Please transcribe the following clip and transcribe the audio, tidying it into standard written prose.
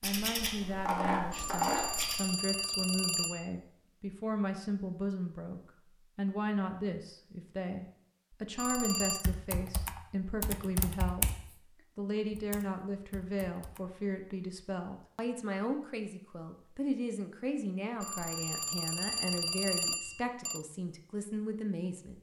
I might be that vanished that some drifts were moved away, before my simple bosom broke. And why not this, if they? A charm-invested face, imperfectly beheld, the lady dare not lift her veil, for fear it be dispelled. Why, it's my own crazy quilt, but it isn't crazy now, cried Aunt Hannah, and her very spectacles seemed to glisten with amazement.